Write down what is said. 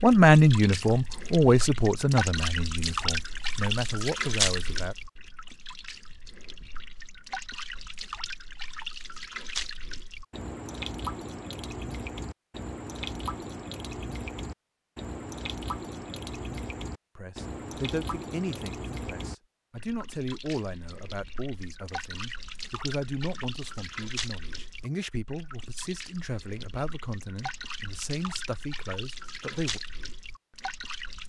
One man in uniform always supports another man in uniform, no matter what the row is about. Press. They don't think anything of the press. I do not tell you all I know about all these other things, because I do not want to swamp you with knowledge. English people will persist in travelling about the continent in the same stuffy clothes that they